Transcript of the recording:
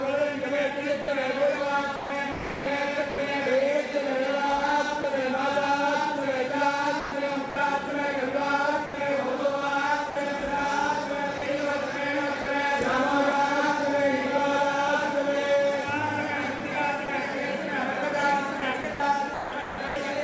(no speech)